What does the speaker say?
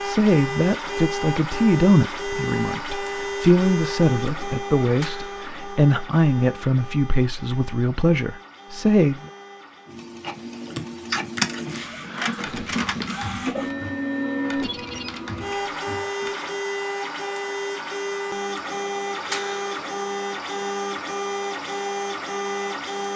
"Say, that fits like a T, don't it?" he remarked, feeling the set of it at the waist and eyeing it from a few paces with real pleasure. "Say..."